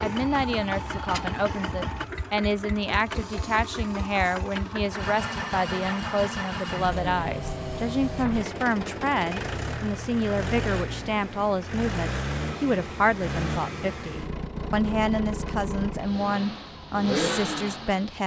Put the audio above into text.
At midnight he unearths the coffin, opens it, and is in the act of detaching the hair when he is arrested by the unclosing of the beloved eyes. Judging from his firm tread, and the singular vigour which stamped all his movements, he would have hardly been thought 50. One hand on his cousin's and one on his sister's bent head.